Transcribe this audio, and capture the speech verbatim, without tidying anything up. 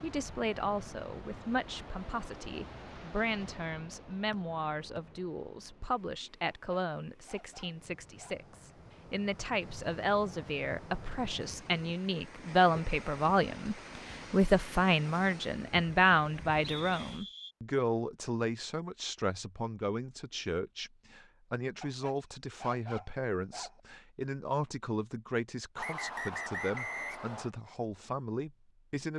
He displayed also, with much pomposity, Brantôme's Memoirs of Duels, published at Cologne, sixteen sixty-six, in the types of Elsevier, a precious and unique vellum paper volume, with a fine margin and bound by Derome. Girl to lay so much stress upon going to church, and yet resolved to defy her parents in an article of the greatest consequence to them and to the whole family, is in a